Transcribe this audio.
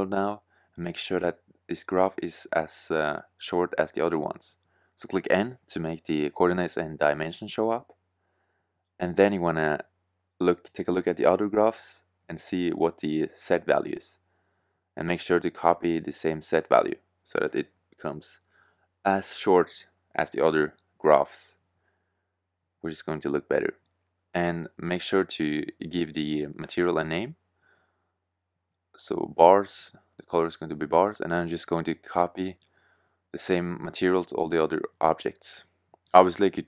now and make sure that this graph is as short as the other ones. So click N to make the coordinates and dimensions show up, and then you want to take a look at the other graphs and see what the set value is, and make sure to copy the same set value so that it becomes as short as the other graphs, which is going to look better. And make sure to give the material a name. So bars, the color is going to be bars, and I'm just going to copy the same material to all the other objects. Obviously you could